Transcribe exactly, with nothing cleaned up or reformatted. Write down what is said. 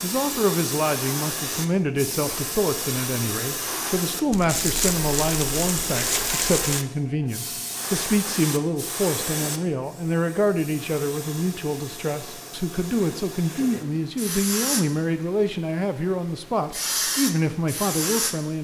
His offer of his lodging must have commended itself to Thornton at any rate, for the schoolmaster sent him a line of warm thanks, accepting the convenience. The speech seemed a little forced and unreal, and they regarded each other with a mutual distress. Who could do it so conveniently as you, being the only married relation I have here on the spot, even if my father were friendly